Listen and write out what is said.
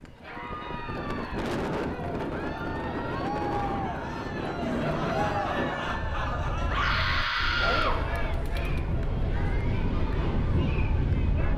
(no speech)